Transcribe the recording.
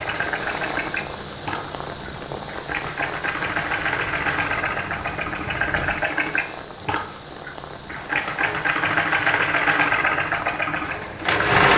(no speech)